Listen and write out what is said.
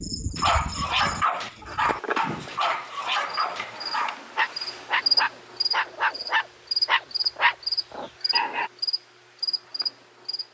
(no speech)